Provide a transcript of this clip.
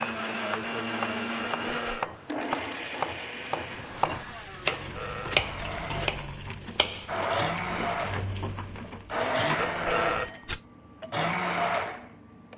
(no speech)